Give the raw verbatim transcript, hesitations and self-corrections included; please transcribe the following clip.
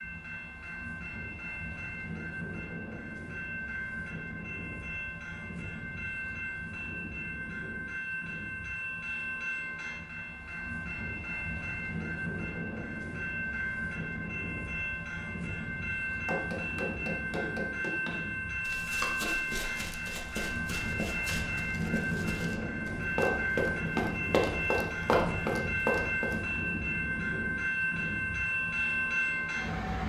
(no speech)